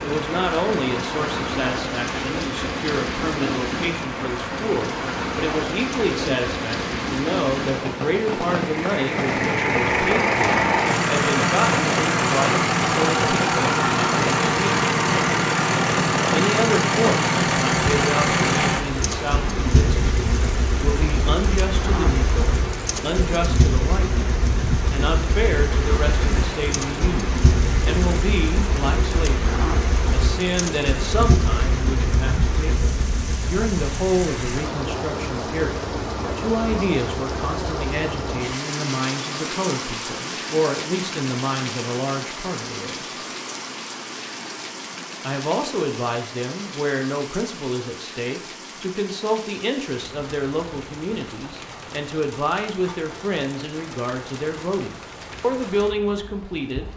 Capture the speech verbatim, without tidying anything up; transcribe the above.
It was not only a source of satisfaction to secure a permanent location for the school, but it was equally satisfactory to know that the greater part of the money with which it was paid for had been gotten to provide support to the education. Any other course not paid out to the South of Mississippi will be unjust to the Negro, unjust to the white man, and unfair to the rest of the state of the Union, and will be, like slavery, a sin that at some time we should have to pay for. During the whole of the Reconstruction period, two ideas were constantly agitating in the minds of the colored people, or at least in the minds of a large part of the race. I have also advised them, where no principle is at stake, to consult the interests of their local communities and to advise with their friends in regard to their voting. Before the building was completed,